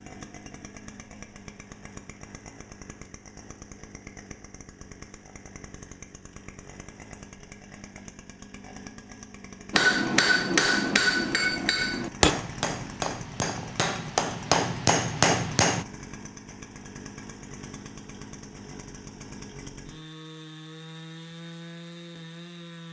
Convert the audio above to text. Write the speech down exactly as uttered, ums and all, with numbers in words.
(no speech)